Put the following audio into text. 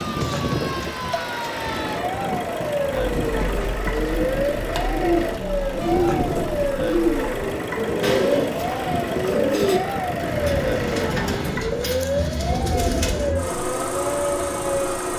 (no speech)